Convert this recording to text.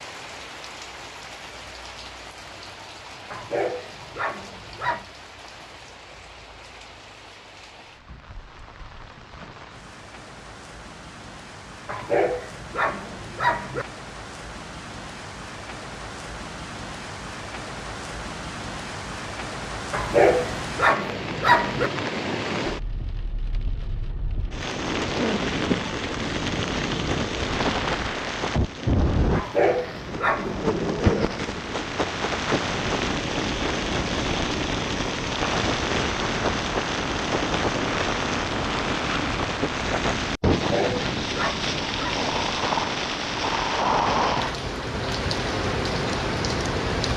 (no speech)